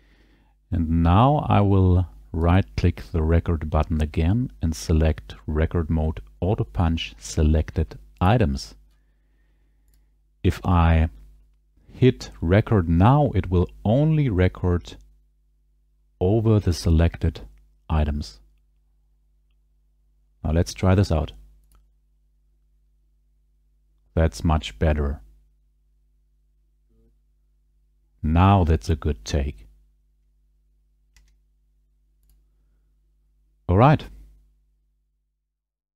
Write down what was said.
And now I will right-click the record button again and select Record Mode Auto Punch Selected Items. If I hit Record now, it will only record over the selected items. Now let's try this out. That's much better. Now that's a good take. All right.